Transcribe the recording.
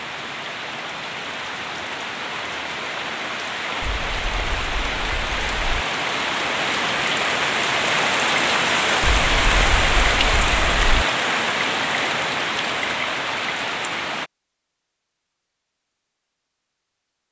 (no speech)